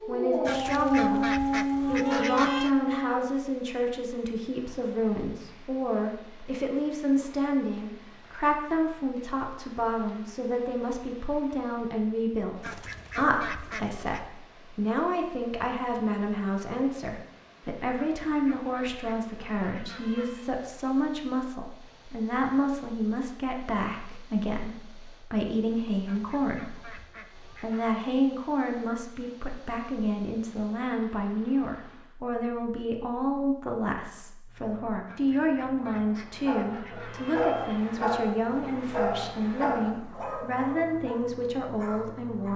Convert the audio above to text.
When it is strong enough, it will knock down houses and churches into heaps of ruins, or, if it leaves them standing, crack them from top to bottom so that they must be pulled down and rebuilt. Ah, I said. Now I think I have Madam How's answer, that every time the horse draws the carriage, he uses up so much muscle, and that muscle he must get back again by eating hay and corn. And that hay and corn must be put back again into the land by manure, or there will be all the less for the horse. To your young mind, too, to look at things which are young and fresh and living, rather than things which are old and worn